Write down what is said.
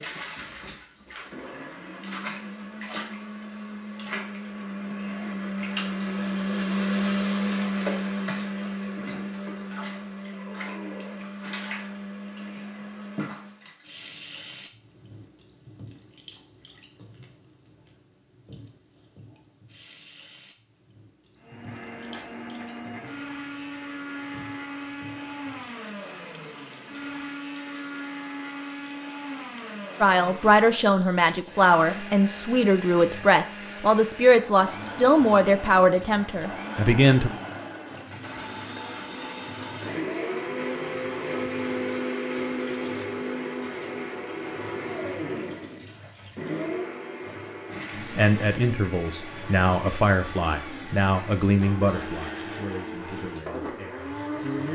Trial, brighter shone her magic flower, and sweeter grew its breath, while the spirits lost still more their power to tempt her. I began to... And at intervals, now a firefly, now a gleaming butterfly.